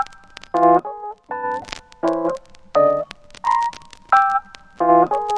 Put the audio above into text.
(no speech)